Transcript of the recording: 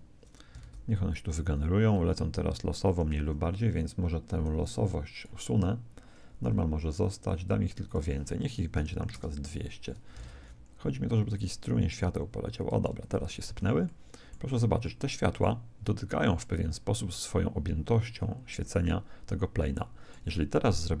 Niech one się tu wygenerują, lecą teraz losowo, mniej lub bardziej, więc może tę losowość usunę. Normal może zostać, dam ich tylko więcej, niech ich będzie na przykład 200. Chodzi mi o to, żeby taki strumień świateł poleciał. O dobra, teraz się sypnęły. Proszę zobaczyć, te światła dotykają w pewien sposób swoją objętością świecenia tego plane'a. Jeżeli teraz zrobię